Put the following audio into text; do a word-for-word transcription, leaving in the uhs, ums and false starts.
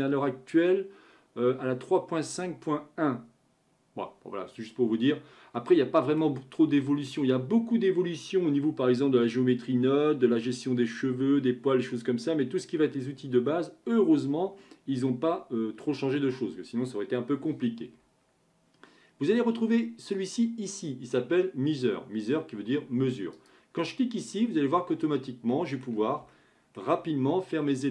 À l'heure actuelle, euh, à la trois point cinq point un. Bon, voilà, c'est juste pour vous dire. Après, il n'y a pas vraiment trop d'évolution. Il y a beaucoup d'évolution au niveau, par exemple, de la géométrie node, de la gestion des cheveux, des poils, des choses comme ça. Mais tout ce qui va être les outils de base, heureusement, ils n'ont pas euh, trop changé de choses. Sinon, ça aurait été un peu compliqué. Vous allez retrouver celui-ci ici. Il s'appelle Measure. Measure qui veut dire mesure. Quand je clique ici, vous allez voir qu'automatiquement, je vais pouvoir rapidement faire mes